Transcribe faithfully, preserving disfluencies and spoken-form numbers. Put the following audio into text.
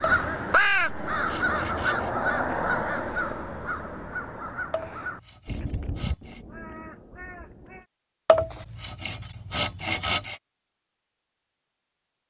(no speech)